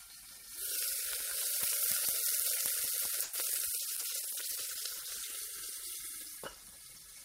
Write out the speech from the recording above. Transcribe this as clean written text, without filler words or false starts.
(no speech)